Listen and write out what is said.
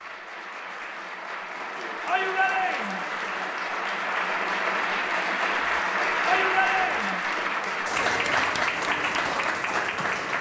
Are you ready? Are you ready?